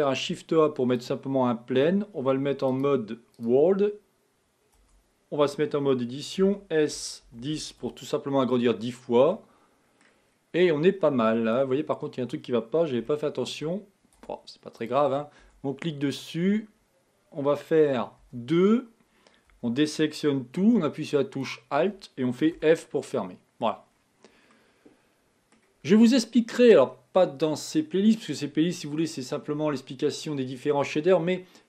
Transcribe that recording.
Un Shift A pour mettre simplement un plane. On va le mettre en mode World. On va se mettre en mode édition. S10 pour tout simplement agrandir 10 fois. Et on est pas mal là. Vous voyez, par contre, il y a un truc qui va pas. J'avais pas fait attention. Bon, c'est pas très grave, hein. On clique dessus. On va faire 2. On désélectionne tout. On appuie sur la touche Alt. Et on fait F pour fermer. Voilà. Je vous expliquerai, alors pas dans ces playlists, parce que ces playlists, si vous voulez, c'est simplement l'explication des différents shaders, mais